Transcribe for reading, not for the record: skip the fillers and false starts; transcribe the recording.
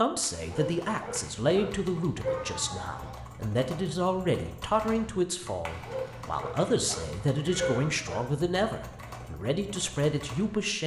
Some say that the axe is laid to the root of it just now, and that it is already tottering to its fall, while others say that it is growing stronger than ever, and ready to spread its upas